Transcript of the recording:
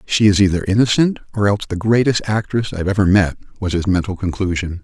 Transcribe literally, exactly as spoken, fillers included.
She is either innocent or else the greatest actress I've ever met, was his mental conclusion.